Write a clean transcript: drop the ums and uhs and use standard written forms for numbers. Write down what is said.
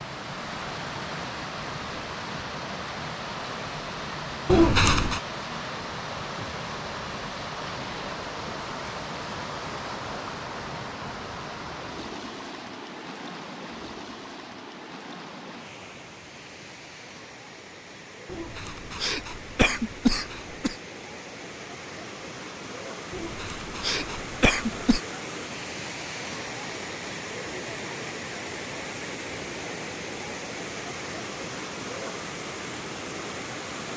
(no speech)